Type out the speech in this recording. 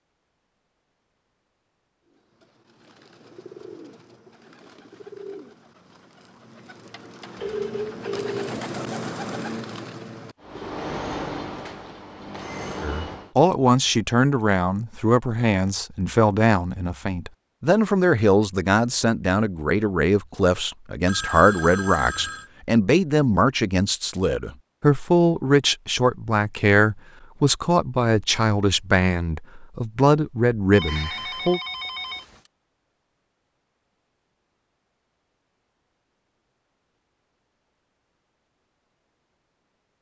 All at once she turned around, threw up her hands, and fell down in a faint. Then from their hills the gods sent down a great array of cliffs against hard red rocks, and bade them march against Slid. Her full, rich, short black hair was caught by a childish band of blood-red ribbon.